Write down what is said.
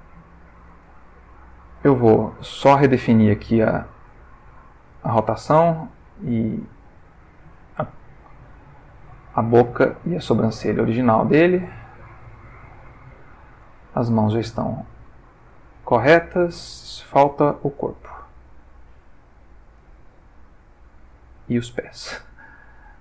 Eu vou só redefinir aqui a rotação e a boca e a sobrancelha original dele. As mãos já estão corretas, falta o corpo. E os pés.